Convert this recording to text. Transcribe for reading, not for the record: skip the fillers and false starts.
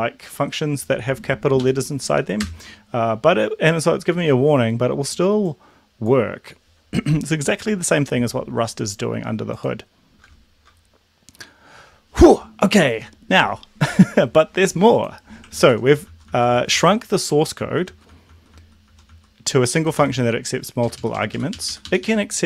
like functions that have capital letters inside them, and so it's giving me a warning, but it will still work. It's exactly the same thing as what Rust is doing under the hood. Whew, okay, now, but there's more. So we've shrunk the source code to a single function that accepts multiple arguments. It can accept